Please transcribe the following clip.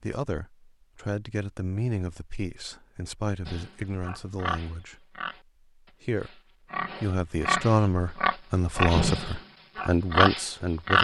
The other tried to get at the meaning of the piece, in spite of his ignorance of the language. Here you have the astronomer and the philosopher, and whence and whither